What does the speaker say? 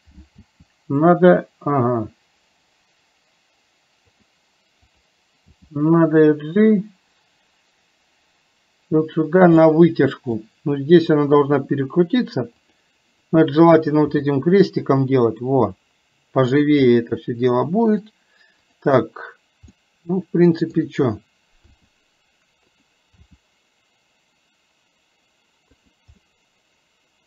Надо... Ага. Надо FG вот сюда на вытяжку. Но здесь она должна перекрутиться. Но это желательно вот этим крестиком делать. Во. Поживее это все дело будет. Так. Ну, в принципе, что?